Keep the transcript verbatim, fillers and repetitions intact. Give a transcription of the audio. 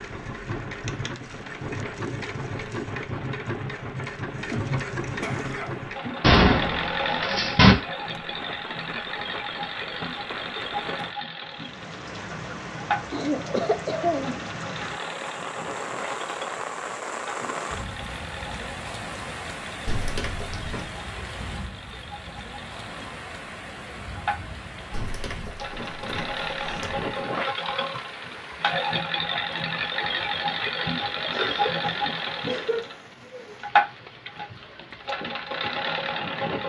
(no speech)